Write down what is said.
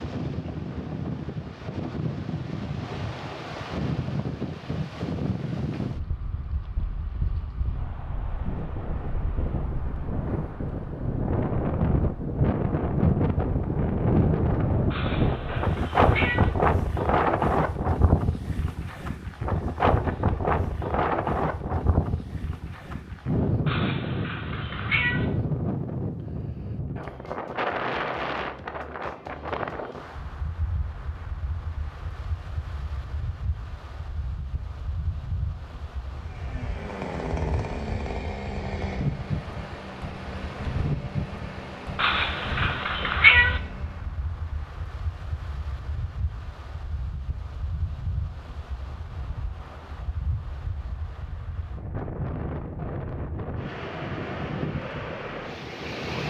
(no speech)